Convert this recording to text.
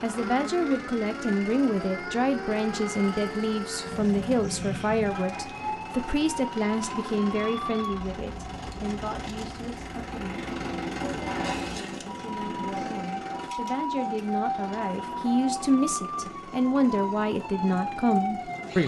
as the badger would collect and bring with it dried branches and dead leaves from the hills for firewood. The priest at last became very friendly with it, and got used to its company. The badger did not arrive. He used to miss it, and wonder why it did not come.